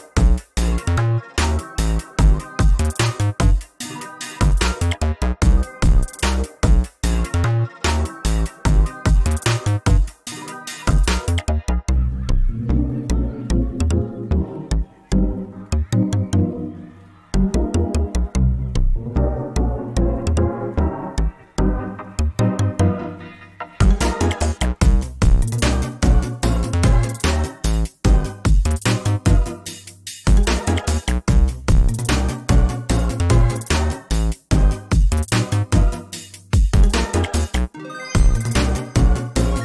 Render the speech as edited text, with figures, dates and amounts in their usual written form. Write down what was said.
(no speech)